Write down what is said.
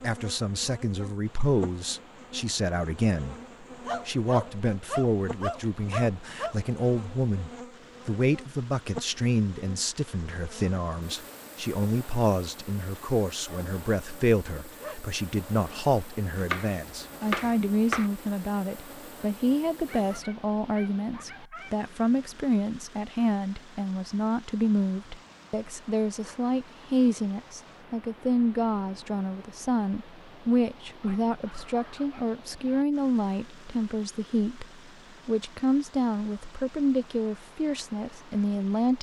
After some seconds of repose, she set out again. She walked bent forward with drooping head like an old woman. The weight of the bucket strained and stiffened her thin arms. She only paused in her course when her breath failed her, but she did not halt in her advance. I tried to reason with him about it, but he had the best of all arguments, that from experience at hand, and was not to be moved. There is a slight haziness, like a thin gauze drawn over the sun, which, without obstructing or obscuring the light, tempers the heat, which comes down with perpendicular fierceness in the Atlantic